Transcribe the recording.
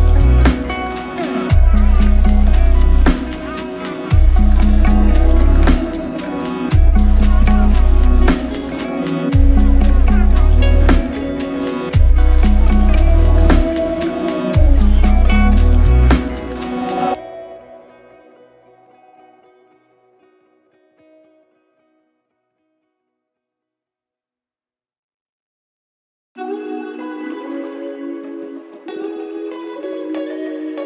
(no speech)